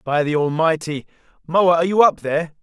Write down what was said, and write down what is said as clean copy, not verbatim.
By the Almighty, Moa, are you up there?